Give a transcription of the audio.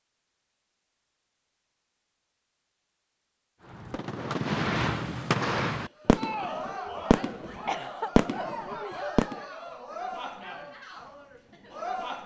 (no speech)